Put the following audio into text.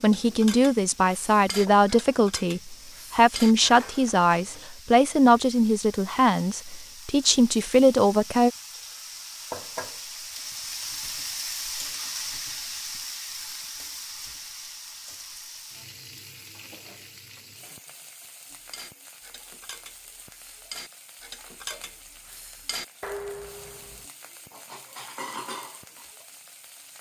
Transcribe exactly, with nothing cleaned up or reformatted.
when he can do this by sight without difficulty, have him shut his eyes, place an object in his little hands, teach him to feel it over carefully.